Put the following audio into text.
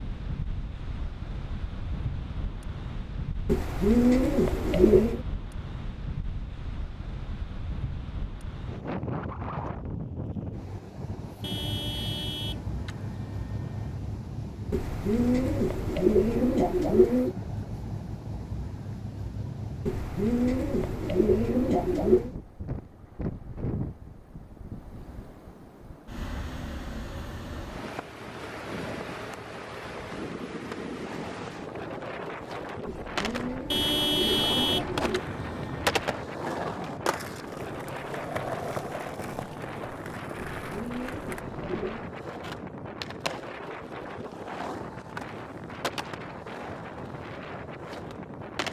(no speech)